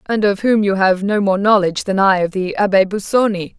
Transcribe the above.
and of whom you have no more knowledge than I of the Abbé Busoni.